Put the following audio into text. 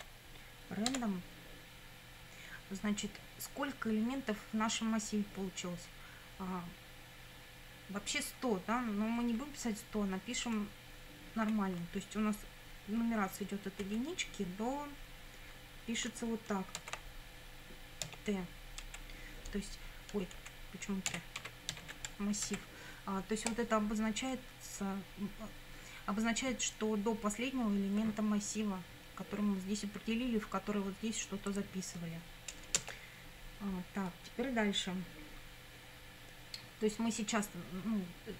Random. Значит, сколько элементов в нашем массиве получилось? Вообще 100, да? Но мы не будем писать 100, напишем нормально. То есть у нас нумерация идет от единички до... Пишется вот так. Т. То есть... Ой, почему Т? Массив. То есть вот это обозначает, что до последнего элемента массива, который мы здесь определили, в который вот здесь что-то записывали. Так, теперь дальше. То есть мы сейчас